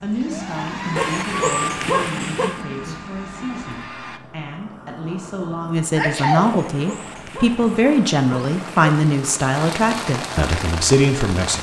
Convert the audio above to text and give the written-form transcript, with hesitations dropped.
A new star can be phase for a season, and, at least so long as it is a novelty, people very generally find the new style attractive. Anakin Obsidian from Mexico.